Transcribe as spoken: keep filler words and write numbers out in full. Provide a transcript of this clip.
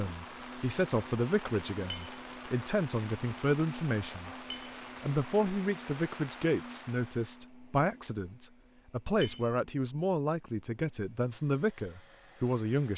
He set off for the vicarage again, intent on getting further information, and before he reached the vicarage gates noticed, by accident, a place whereat he was more likely to get it than from the vicar, who was a youngish